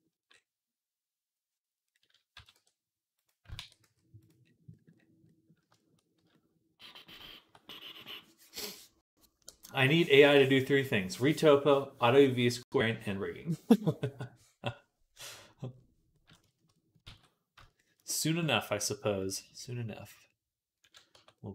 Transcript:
I need AI to do 3 things: retopo, auto UV squaring, and rigging. Soon enough, I suppose. Soon enough.